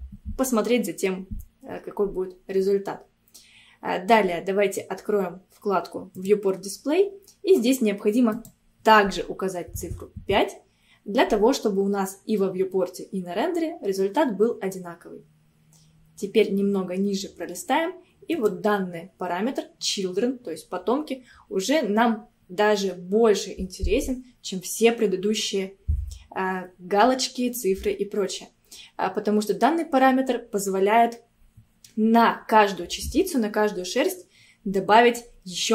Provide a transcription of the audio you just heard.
посмотреть за тем, какой будет результат. Далее давайте откроем вкладку Viewport Display. И здесь необходимо также указать цифру 5, для того, чтобы у нас и во Viewport, и на рендере результат был одинаковый. Теперь немного ниже пролистаем, и вот данный параметр children, то есть потомки, уже нам даже больше интересен, чем все предыдущие галочки, цифры и прочее. Потому что данный параметр позволяет на каждую частицу, на каждую шерсть добавить еще